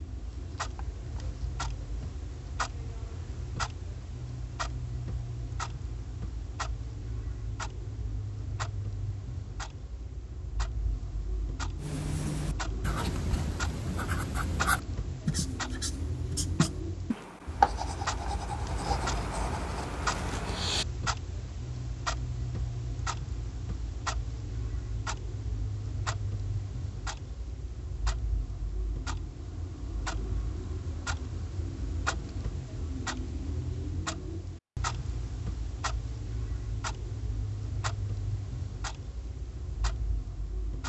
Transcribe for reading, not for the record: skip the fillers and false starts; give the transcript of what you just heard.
(no speech)